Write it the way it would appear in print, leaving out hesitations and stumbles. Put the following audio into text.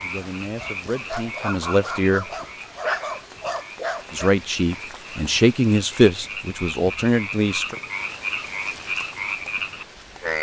He's got a massive red paint on his left ear, his right cheek, and shaking his fist, which was alternately